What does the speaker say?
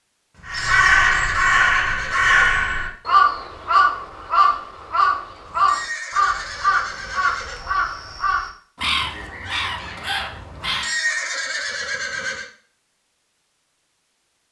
(no speech)